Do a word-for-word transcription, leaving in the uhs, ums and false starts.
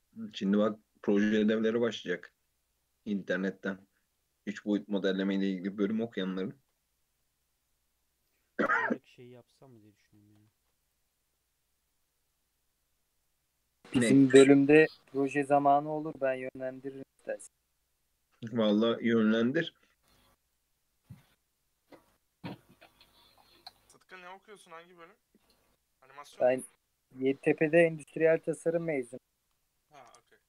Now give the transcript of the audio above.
Şimdi bak proje ödevleri başlayacak internetten. Üç boyut modelleme ile ilgili bölüm okuyanların. Direkt şey yapsam mı diye düşünüyorum yani. Bizim ne? Bölümde proje zamanı olur. Ben yönlendiririm istersen. Vallahi yönlendir. Sıtkı ne okuyorsun? Hangi bölüm? Animasyon? Ben Yeditepe'de endüstriyel tasarım mezunuyum. Ha, okey.